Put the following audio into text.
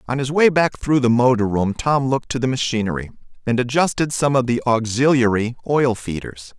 On his way back through the motor room, Tom looked to the machinery and adjusted some of the auxiliary oil feeders.